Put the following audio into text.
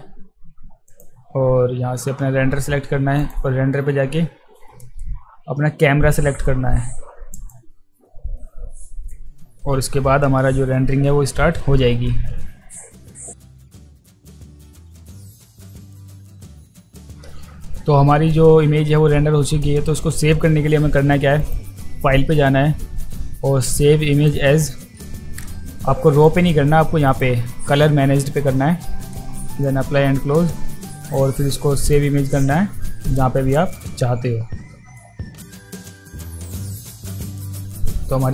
और यहाँ से अपना रेंडर सेलेक्ट करना है और रेंडर पे जाके अपना कैमरा सेलेक्ट करना है और उसके बाद हमारा जो रेंडरिंग है वो स्टार्ट हो जाएगी। तो हमारी जो इमेज है वो रेंडर हो चुकी है। तो उसको सेव करने के लिए हमें करना क्या है, फाइल पे जाना है और सेव इमेज एज, आपको रो पे नहीं करना, आपको यहाँ पे कलर मैनेज्ड पे करना है। देन अप्लाई एंड क्लोज और फिर इसको सेव इमेज करना है जहाँ पे भी आप चाहते हो। तो हमारी